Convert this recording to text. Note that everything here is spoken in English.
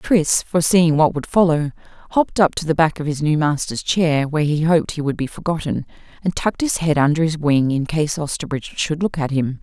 Pris, foreseeing what would follow, hopped up to the back of his new master's chair where he hoped he would be forgotten, and tucked his head under his wing in case Osterbridge should look at him.